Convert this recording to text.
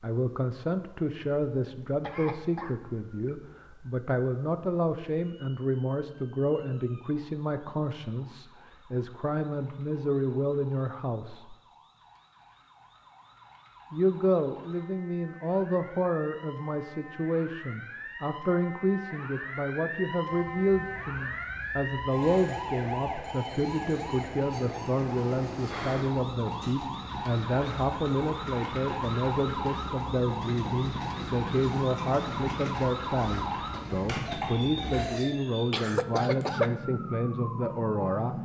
I will consent to share this dreadful secret with you, but I will not allow shame and remorse to grow and increase in my conscience, as crime and misery will in your house. You go, leaving me in all the horror of my situation, after increasing it by what you have revealed to me. As the wolves came up, the fugitive could hear the strong, relentless padding of their feet, and then half a minute later the measured hiss of their breathing, the occasional hard click of their fangs, though, beneath the green, rose, and violet dancing flames of the aurora,